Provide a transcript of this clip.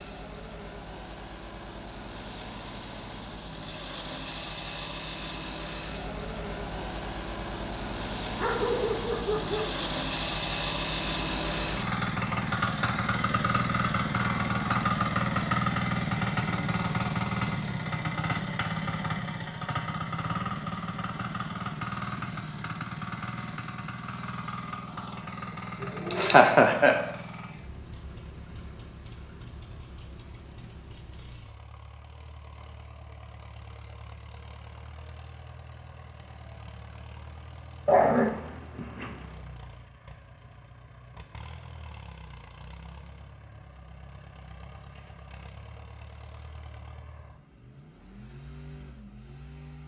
(no speech)